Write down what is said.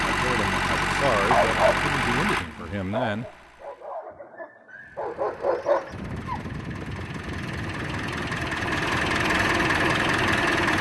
Hit him a couple bars, but I couldn't do anything for him then.